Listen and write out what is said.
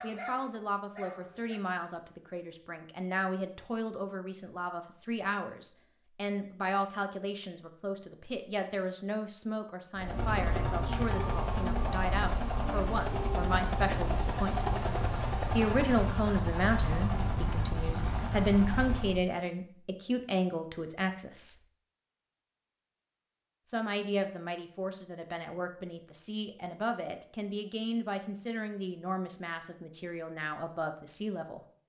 We had followed the lava flow for 30 miles up to the crater's brink, and now we had toiled over recent lava for 3 hours, and by all calculations were close to the pit, yet there was no smoke or sign of fire, and I felt sure that the volcano had died out, for once, for my special disappointment. The original cone of the mountain, he continues, had been truncated at an acute angle to its axis. Some idea of the mighty forces that have been at work beneath the sea and above it can be gained by considering the enormous mass of material now above the sea level.